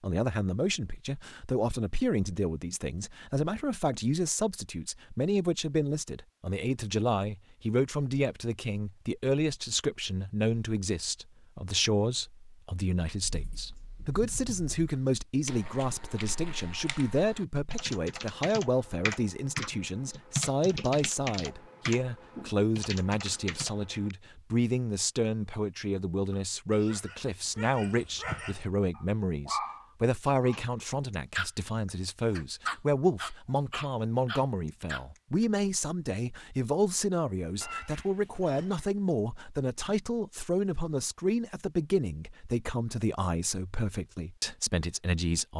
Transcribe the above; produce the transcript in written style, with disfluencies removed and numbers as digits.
On the other hand, the motion picture, though often appearing to deal with these things, as a matter of fact uses substitutes, many of which have been listed. On the 8th of July, he wrote from Dieppe to the king the earliest description known to exist of the shores of the United States. The good citizens who can most easily grasp the distinction should be there to perpetuate the higher welfare of these institutions side by side. Here, clothed in the majesty of solitude, breathing the stern poetry of the wilderness, rose the cliffs, now rich with heroic memories, where the fiery Count Frontenac cast defiance at his foes, where Wolfe, Montcalm, and Montgomery fell. We may someday evolve scenarios that will require nothing more than a title thrown upon the screen at the beginning. They come to the eye so perfectly. Spent its energies on